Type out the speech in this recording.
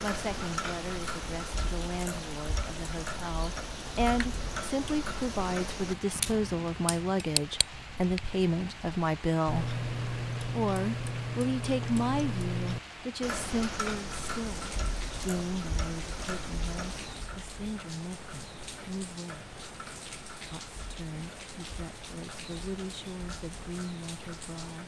My second letter is addressed to the landlord of the hotel and simply provides for the disposal of my luggage and the payment of my bill. Or will you take my view, which is simply still, feeling that I was taking her to stranger nothing to move away. Hot stern, regretfully to the woody shores of Greenwater Broad.